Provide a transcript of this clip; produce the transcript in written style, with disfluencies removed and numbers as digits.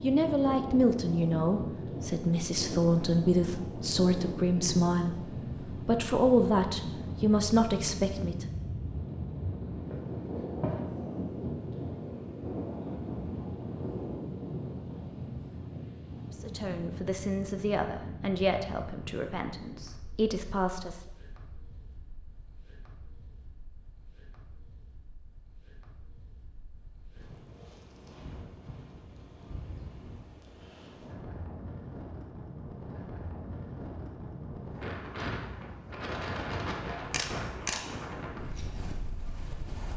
You never liked Milton, you know, said Mrs. Thornton with a sort of grim smile. But for all that, you must not expect me to. Atone for the sins of the other, and yet help him to repentance. Edith passed us.